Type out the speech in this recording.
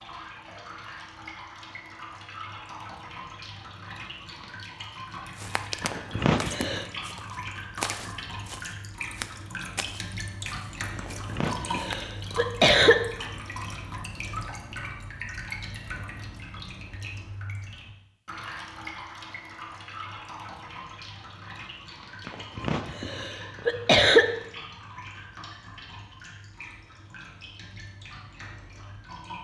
(no speech)